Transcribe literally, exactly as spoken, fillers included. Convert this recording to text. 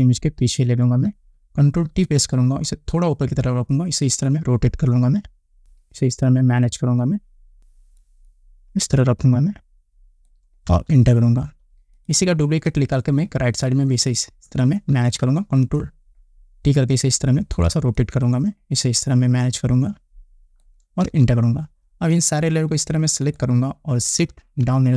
Image के पीछे ले लूँगा मैं, कंट्रोल टी प्रेस करूँगा, इसे थोड़ा ऊपर की तरफ रखूँगा, इसे इस तरह में रोटेट कर लूँगा मैं, इसे इस तरह में मैनेज करूँगा मैं, इस तरह रखूँगा मैं और इंटर करूँगा। इसी का डुप्लीकेट निकाल के मैं राइट साइड में भी इसे इस तरह में मैनेज करूँगा, कंट्रोल टी करके इसे इस तरह में थोड़ा सा रोटेट करूँगा मैं, इसे इस तरह में मैनेज करूँगा और इंटर करूँगा। अब इन सारे लेयर को इस तरह में सेलेक्ट करूँगा और शिफ्ट डाउन